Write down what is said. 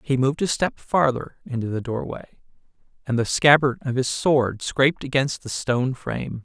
He moved a step farther into the doorway, and the scabbard of his sword scraped against the stone frame.